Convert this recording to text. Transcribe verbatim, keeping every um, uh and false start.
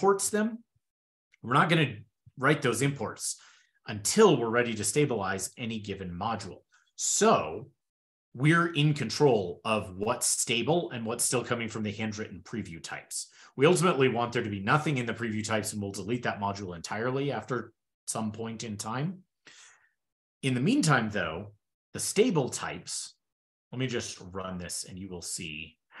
imports them, we're not going to write those imports until we're ready to stabilize any given module. So we're in control of what's stable and what's still coming from the handwritten preview types. We ultimately want there to be nothing in the preview types, and we'll delete that module entirely after some point in time. In the meantime, though, the stable types, let me just run this and you will see